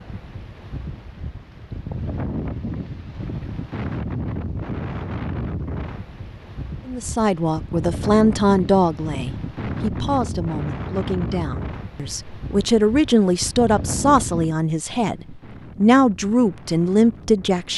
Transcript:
In the sidewalk where the Flanton dog lay, he paused a moment, looking down, which had originally stood up saucily on his head, now drooped and limped dejectiously.